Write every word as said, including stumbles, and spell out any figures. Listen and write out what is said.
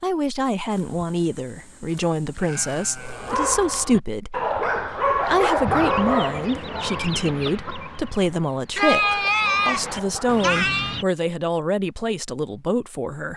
"I wish I hadn't one either," rejoined the princess. "It is so stupid. I have a great mind," she continued, "to play them all a trick." Tossed to the stone, where they had already placed a little boat for her.